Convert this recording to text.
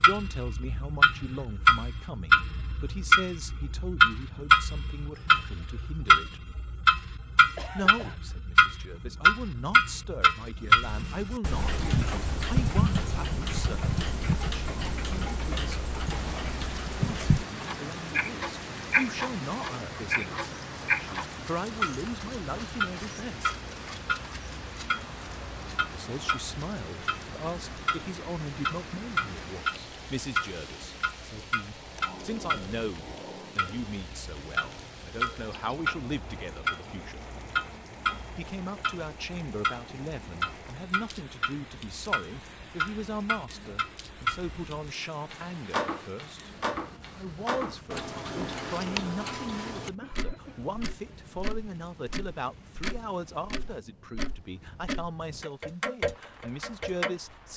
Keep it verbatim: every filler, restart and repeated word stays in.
John tells me how much you long for my coming, but he says he told you he hoped something would happen to hinder it." "No," said Missus Jervis, "I will not stir, my dear lamb, I will not. I won't have you, sir." "You shall not hurt this innocent wretch, for I will lose my life in her defence." Says she smiled to ask if his honour did not know who it was. "Missus Jervis," said he, "since I know you, and you me so well, I don't know how we shall live together for the future." He came up to our chamber about eleven, and had nothing to do to be sorry, for he was our master, and so put on sharp anger at first. I was for a time, for I knew nothing more of the matter, one fit following another, till about three hours after, as it proved to be, I found myself in bed, and Missus Jervis